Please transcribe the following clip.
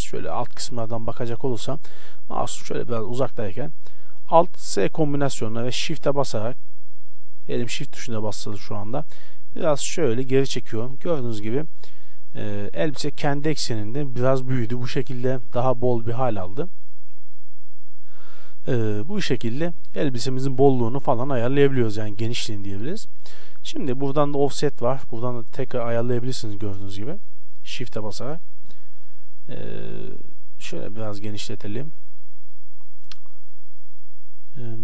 şöyle alt kısımlardan bakacak olursam mouse şöyle biraz uzaktayken Alt S kombinasyonuna ve Shift'e basarak, elim Shift tuşuna bastırdı şu anda, biraz şöyle geri çekiyorum. Gördüğünüz gibi elbise kendi ekseninde biraz büyüdü. Bu şekilde daha bol bir hal aldı. Bu şekilde elbisemizin bolluğunu falan ayarlayabiliyoruz. Yani genişliğini diyebiliriz. Şimdi buradan da offset var. Buradan da tekrar ayarlayabilirsiniz gördüğünüz gibi. Shift'e basarak. Şöyle biraz genişletelim.